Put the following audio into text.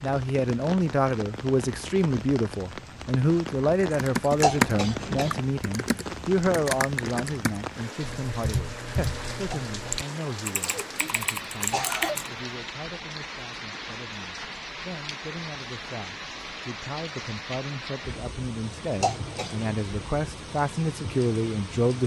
Now he had an only daughter who was extremely beautiful, and who, delighted at her father's return, ran to meet him, threw her arms around his neck, and kissed him heartily. "Certainly, I know he will," answered Simon, "if he were tied up in the sack instead of me." Then, getting out of the sack, he tied the confiding shepherd up in it instead, and at his request fastened it securely and drove the